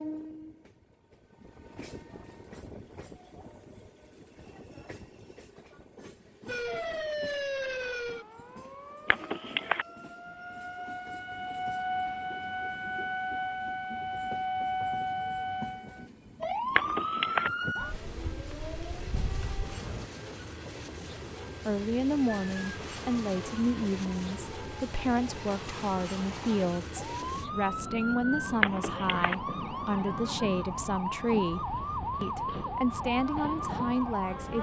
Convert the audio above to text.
Early in the morning and late in the evenings, the parents worked hard in the fields, resting when the sun was high, under the shade of some tree, and standing on its hind legs